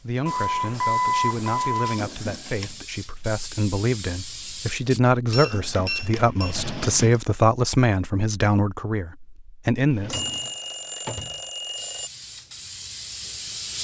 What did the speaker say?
The young Christian felt that she would not be living up to that faith that she professed and believed in if she did not exert herself to the utmost to save the thoughtless man from his downward career, and in this